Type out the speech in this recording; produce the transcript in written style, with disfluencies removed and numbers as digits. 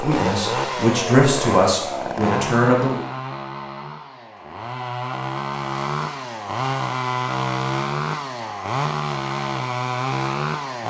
sweetness, which drifts to us with a turn of the